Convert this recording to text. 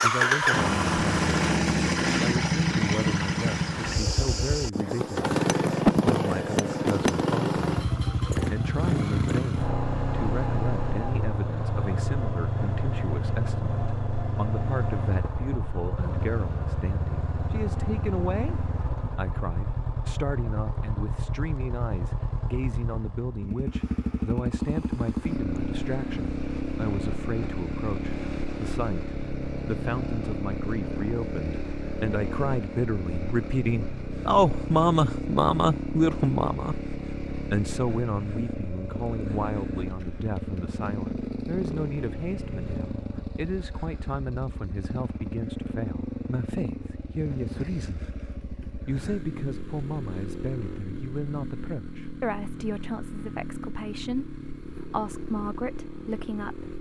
As I went along, I was thinking whether my guest would be so very ridiculous when my old cousin faltered, and trying in vain to recollect any evidence of a similar contemptuous estimate on the part of that beautiful and garrulous dandy. "She is taken away?" I cried, starting up and with streaming eyes gazing on the building which, though I stamped my feet in my distraction, I was afraid to approach. The sight, the fountains of my grief reopened, and I cried bitterly, repeating, "Oh, Mama, Mama, little Mama," and so went on weeping and calling wildly on the deaf and the silent. "There is no need of haste, madame. It is quite time enough when his health begins to fail. Ma faith, here is reason. You say because poor Mama is buried there, you will not approach." "As to your chances of exculpation?" asked Margaret, looking up.